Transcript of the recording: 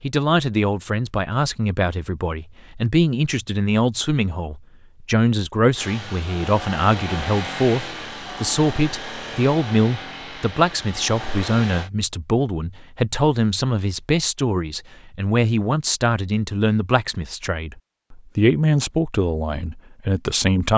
He delighted the old friends by asking about everybody and being interested in the old swimming hole, Jones's grocery, where he had often argued and held forth, the sawpit, the old mill, the blacksmith shop whose owner, Mr. Baldwin, had told him some of his best stories, and where he once started in to learn the blacksmith's trade. The ape man spoke to the lion, and at the same time